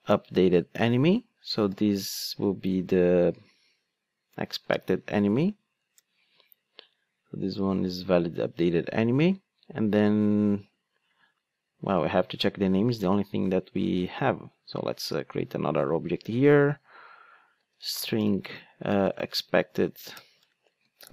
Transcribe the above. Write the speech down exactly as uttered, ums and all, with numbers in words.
updated enemy. So this will be the expected enemy. So this one is valid updated enemy, and then, well, we have to check the name is the only thing that we have. So let's uh, create another object here, string uh, expected